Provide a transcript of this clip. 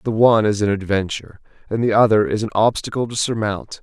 The one is an adventure, and the other is an obstacle to surmount.